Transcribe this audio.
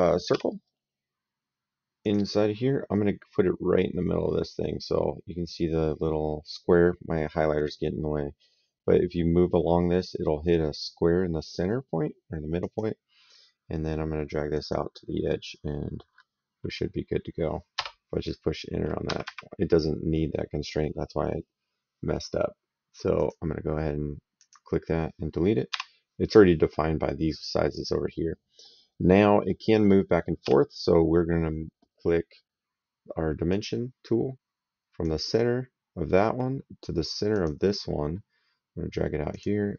circle inside here. I'm going to put it right in the middle of this thing so you can see the little square. My highlighter's getting in the way. But if you move along this, it'll hit a square in the center point, or the middle point. And then I'm going to drag this out to the edge, and we should be good to go. If I just push enter on that, it doesn't need that constraint. That's why I messed up. So I'm going to go ahead and click that and delete it. It's already defined by these sizes over here. Now it can move back and forth, so we're going to click our dimension tool from the center of that one to the center of this one. I'm going to drag it out here